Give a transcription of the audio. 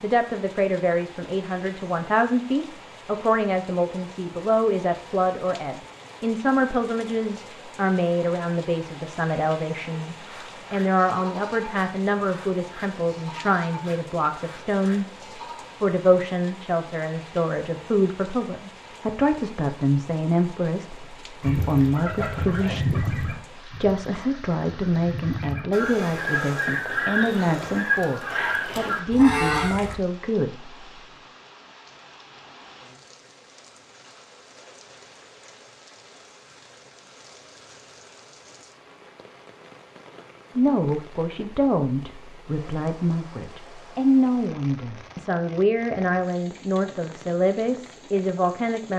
The depth of the crater varies from 800 to 1,000 feet, according as the molten sea below is at flood or ebb. In summer, pilgrimages are made around the base of the summit elevation, and there are on the upward path a number of Buddhist temples and shrines made of blocks of stone for devotion, shelter, and storage of food for pilgrims. I tried to stop them, saying Empress on Margaret Krishna, just as I tried to make an act ladylike with the and knives and forks, but it didn't do my so good. No, of course you don't, replied Margaret, and no wonder. Sangweir, an island north of Celebes, is a volcanic mountain